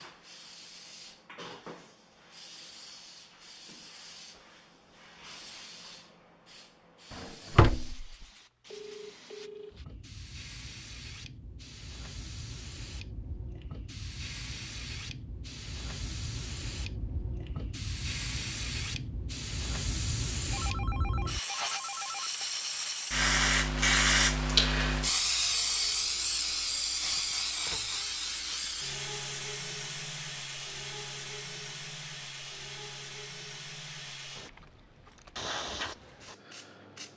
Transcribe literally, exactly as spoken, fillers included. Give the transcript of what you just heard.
(no speech)